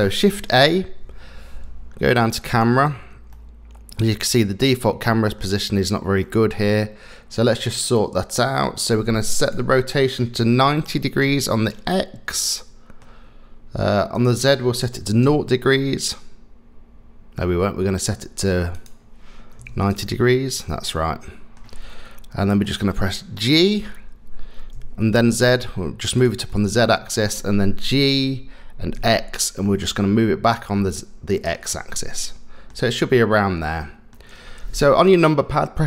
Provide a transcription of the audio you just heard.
So Shift A, go down to camera. As you can see, the default camera's position is not very good here. So let's just sort that out. So we're going to set the rotation to 90 degrees on the X. On the Z, we'll set it to 0 degrees. No, we won't. We're going to set it to 90 degrees. That's right. And then we're just going to press G and then Z. We'll just move it up on the Z axis, and then G and X, and we're just going to move it back on the X axis. So it should be around there. So on your number pad, press